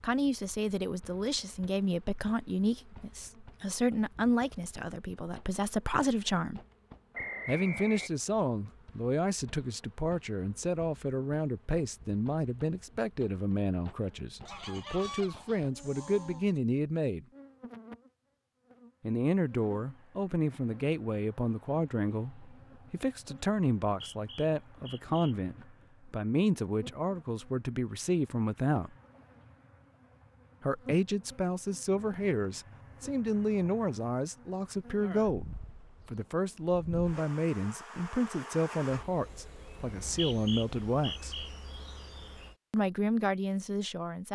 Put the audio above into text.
Connie used to say that it was delicious and gave me a piquant uniqueness, a certain unlikeness to other people that possessed a positive charm. Having finished his song, Loaysa took his departure and set off at a rounder pace than might have been expected of a man on crutches, to report to his friends what a good beginning he had made. In the inner door, opening from the gateway upon the quadrangle, he fixed a turning box like that of a convent, by means of which articles were to be received from without. Her aged spouse's silver hairs seemed in Leonora's eyes locks of pure gold, for the first love known by maidens imprints itself on their hearts like a seal on melted wax. My grim guardians to the shore and